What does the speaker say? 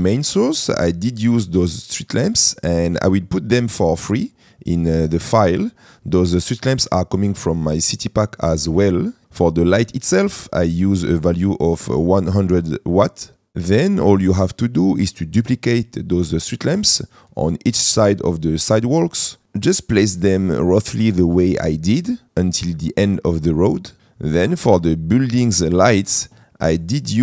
main source, I did use those street lamps, and I will put them for free in the file. Those street lamps are coming from my city pack as well. For the light itself, I use a value of 100 watt. Then all you have to do is to duplicate those street lamps on each side of the sidewalks. Just place them roughly the way I did until the end of the road. Then for the building's lights, I did use